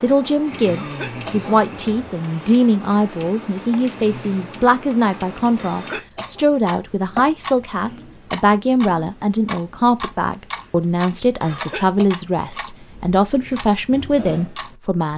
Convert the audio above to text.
Little Jim Gibbs, his white teeth and gleaming eyeballs making his face seem as black as night by contrast, strode out with a high silk hat, a baggy umbrella and an old carpet bag. Ford announced it as the Traveller's Rest and offered refreshment within for man